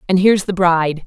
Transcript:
And here's the bride.